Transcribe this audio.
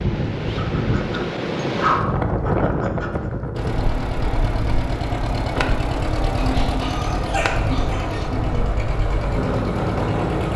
(no speech)